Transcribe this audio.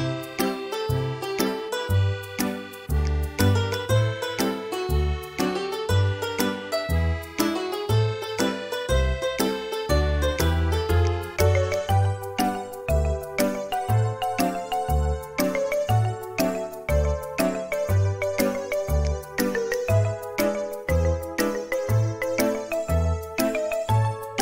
(no speech)